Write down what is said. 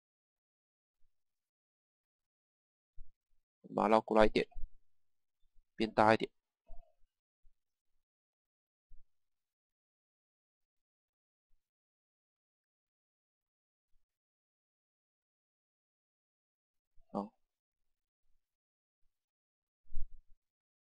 把它绕过来一点，变大一点。好，